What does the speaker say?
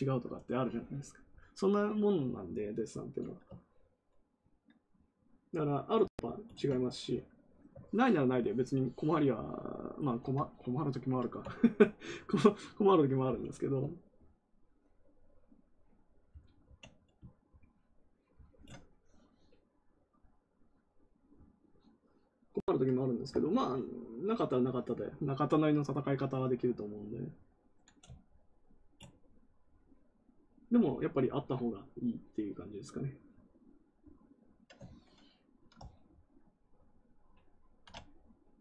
違うとかってあるじゃないですか。そんなもんなんで、デッサンっていうのは。だから、あるとは違いますし、ないならないで別に困る時もあるか。困る時もあるんですけど、困る時もあるんですけど、まあ、なかったらなかったで、中田なりの戦い方はできると思うんで。でも、やっぱりあった方がいいっていう感じですかね。